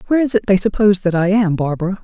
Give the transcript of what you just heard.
Where is it they suppose that I am, Barbara?